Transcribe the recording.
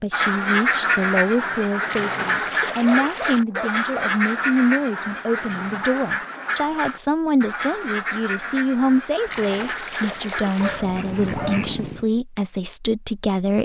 But she reached the lower floor safely, and now came the danger of making a noise when opening the door. "Wish I had some one to send with you to see you home safely," Mr. Doane said a little anxiously as they stood together